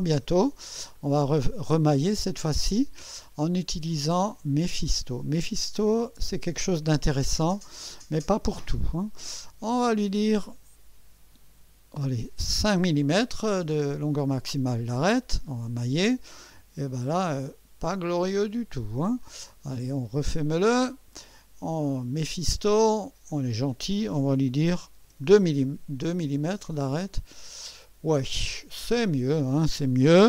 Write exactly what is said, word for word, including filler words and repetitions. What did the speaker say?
Bientôt, on va re remailler cette fois-ci en utilisant Méphisto. Méphisto, c'est quelque chose d'intéressant, mais pas pour tout. Hein. On va lui dire allez, cinq millimètres de longueur maximale d'arête, on va mailler, et bien là, euh, pas glorieux du tout. Hein. Allez, on refait-le. En Méphisto, on est gentil, on va lui dire deux millimètres d'arête. Ouais, c'est mieux, hein, c'est mieux.